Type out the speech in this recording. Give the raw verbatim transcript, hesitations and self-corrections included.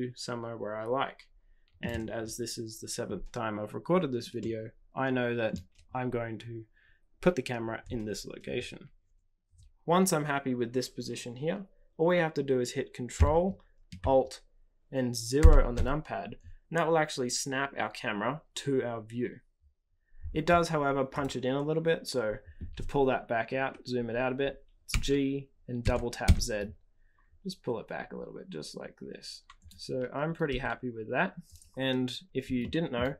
somewhere where I like. And as this is the seventh time I've recorded this video, I know that I'm going to put the camera in this location. Once I'm happy with this position here, all we have to do is hit Control, Alt, and zero on the numpad, and that will actually snap our camera to our view. It does, however, punch it in a little bit, so to pull that back out, zoom it out a bit, it's G and double tap Z. Just pull it back a little bit, just like this. So I'm pretty happy with that. And if you didn't know,